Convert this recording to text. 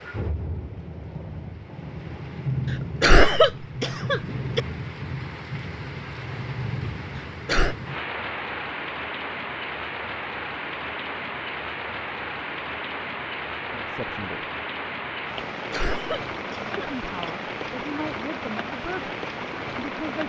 Exceptionable. Power, that he might rid them of the burden, and because they